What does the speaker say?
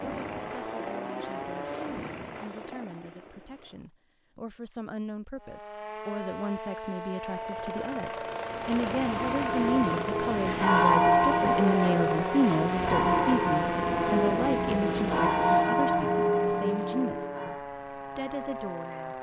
after successive variations thereof, and determined as a protection, or for some unknown purpose, or that one sex may be attractive to the other? And again, what is the meaning of the colours being very different in the males and females of certain species, and alike in the two sexes of other species of the same genus? Dead as a door now.